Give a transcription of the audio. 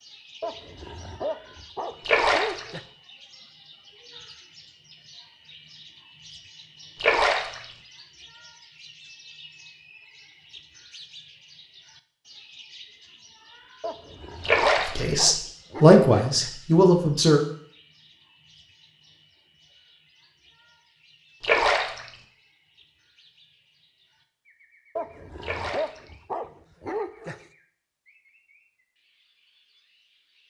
Likewise, you will have observed